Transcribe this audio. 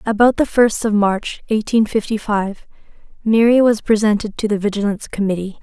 About the 1st of March, 1855, Mary was presented to the Vigilance Committee.